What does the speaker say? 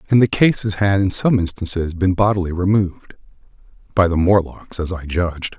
and the cases had in some instances been bodily removed, by the Morlocks as I judged.